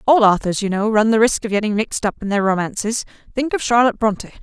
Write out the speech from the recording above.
All authors, run the risk of getting mixed up in their romances. Think of Charlotte Bronte.